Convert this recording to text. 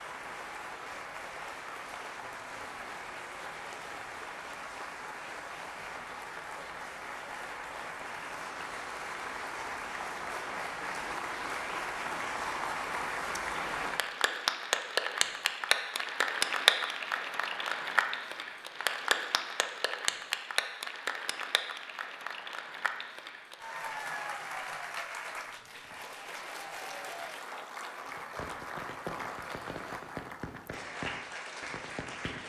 (no speech)